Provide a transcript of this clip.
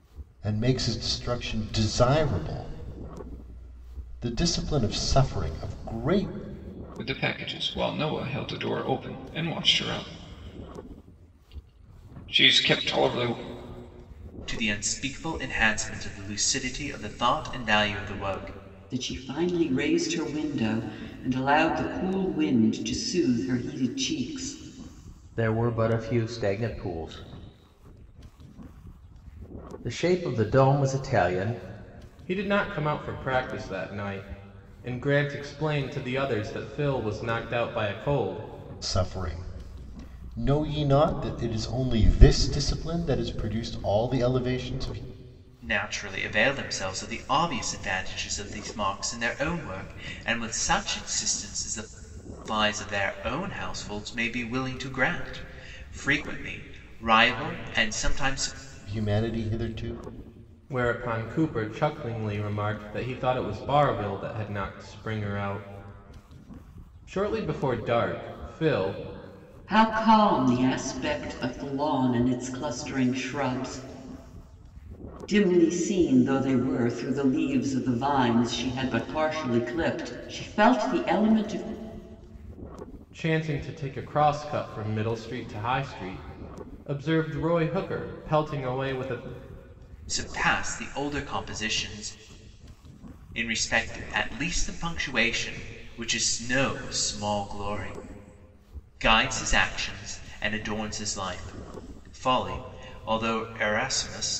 and makes its destruction desirable. The discipline of suffering, of great... With the packages, while Noah held the door open and watched her out. She's kept tolerably... To the unspeakable enhancement of the lucidity of the thought and value of the woke, that she finally raised her window and allowed the cool wind to soothe her heated cheeks. There were but a few stagnant pools. The shape of the dome was Italian. He did not come out for practice that night, and Grant explained to the others that Phil was knocked out by a cold. Suffering. Know ye not that it is only this discipline that has produced all the elevations of... Naturally avail themselves of the obvious advantages of these marks in their own work, and with such insistence as the wives of their own households may be willing to grant, frequently rival and sometimes humanity hitherto. Whereupon Cooper chucklingly remarked that he thought it was Barville that had knocked Springer out. Shortly before dark, Phil... How calm the aspect of the lawn and its clustering shrubs. Dimly seen though they were through the leaves of the vines she had but partially clipped, she felt the element of... Chancing to take a crosscut from Middle Street to High Street, observed Roy Hooker pelting away with a... surpassed the older compositions in respect to at least the punctuation, which is no small glory, guides his actions and adorns his life. Folly, although Erasmus